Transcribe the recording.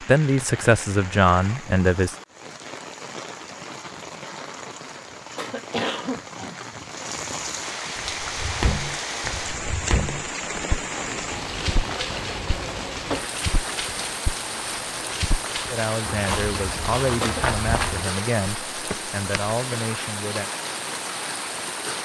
Then these successes of John and of his that Alexander was already become a master of him again, and that all the nation would